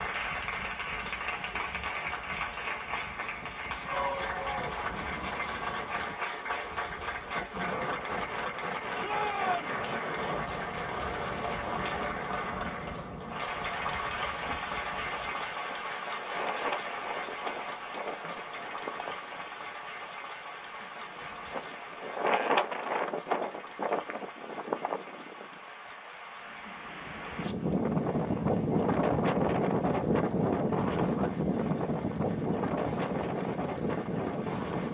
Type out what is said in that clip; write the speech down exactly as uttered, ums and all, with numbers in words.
(no speech)